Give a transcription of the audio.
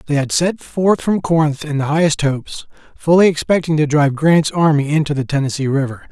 They had set forth from Corinth in the highest hopes, fully expecting to drive Grant's army into the Tennessee River,